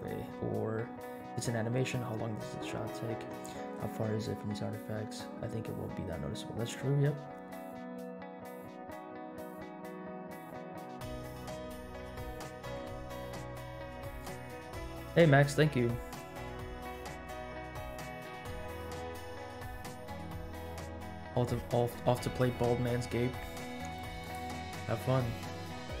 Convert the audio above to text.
way, or it's an animation, how long does the shot take, how far is it from these artifacts. I think it won't be that noticeable. That's true, yep. Hey Max, thank you. Off to play Bald Man's Gate. Have fun.